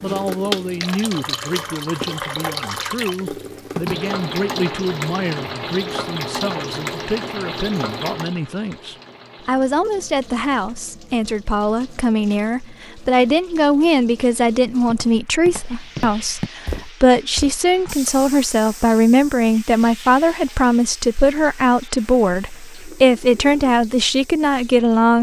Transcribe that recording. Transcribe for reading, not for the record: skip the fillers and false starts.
But although they knew the Greek religion to be untrue, they began greatly to admire the Greeks themselves and to take their opinion about many things. I was almost at the house, answered Paula, coming nearer, but I didn't go in because I didn't want to meet Teresa. But she soon consoled herself by remembering that my father had promised to put her out to board if it turned out that she could not get along